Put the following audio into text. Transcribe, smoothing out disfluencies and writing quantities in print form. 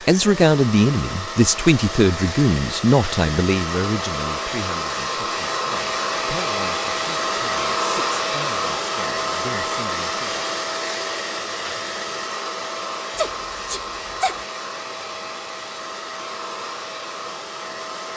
As regarded the enemy, this 23rd Dragoons, not, I believe, originally 350 strong, then singly